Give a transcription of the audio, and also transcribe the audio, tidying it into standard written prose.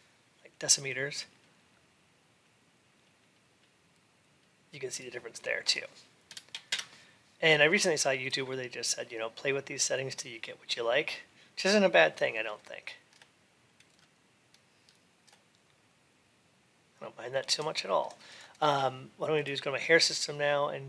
like decimeters. You can see the difference there too. And I recently saw YouTube where they just said, you know, play with these settings till you get what you like, which isn't a bad thing, I don't think. I don't mind that too much at all. What I'm going to do is go to my hair system now and